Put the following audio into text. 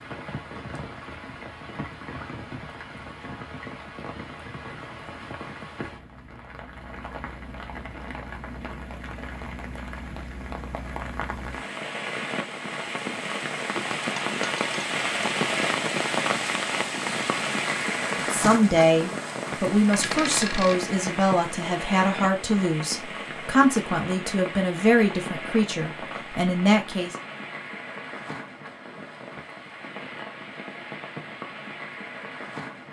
Someday, but we must first suppose Isabella to have had a heart to lose, consequently to have been a very different creature, and in that case